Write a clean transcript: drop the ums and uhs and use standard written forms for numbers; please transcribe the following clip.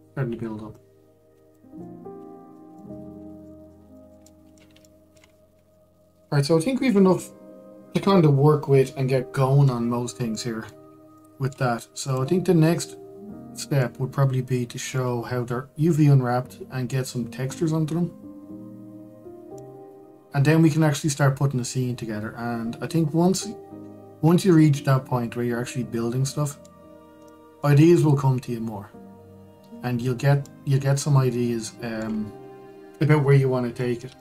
Starting to build up. Alright, so I think we've enough to kind of work with and get going on most things here with that. So I think the next step would probably be to show how they're UV unwrapped and get some textures onto them. And then we can actually start putting a scene together. And I think once you reach that point where you're actually building stuff, ideas will come to you more. And you'll get some ideas about where you want to take it.